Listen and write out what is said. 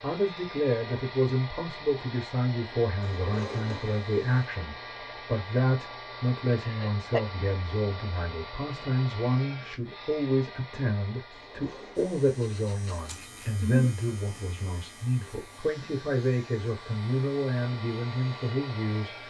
Others declared that it was impossible to decide beforehand the right time for every action, but that, not letting oneself be absorbed in idle pastimes, one should always attend to all that was going on, and then do what was most needful. 25 acres of communal land given him for his use